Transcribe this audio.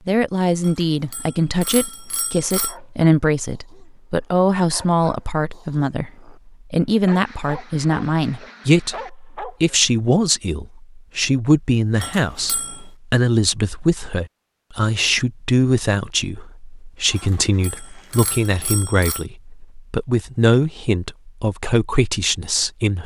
There it lies indeed. I can touch it, kiss it, and embrace it. But oh, how small a part of Mother. And even that part is not mine. Yet, if she was ill, she would be in the house, and Elizabeth with her. I should do without you, she continued, looking at him gravely, but with no hint of coquettishness in